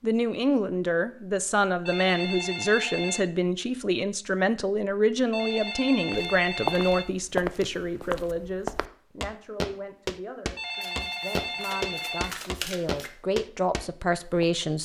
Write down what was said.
The New Englander, the son of the man whose exertions had been chiefly instrumental in originally obtaining the grant of the northeastern fishery privileges, naturally went to the other extreme. Frenchman with ghastly pale, great drops of perspiration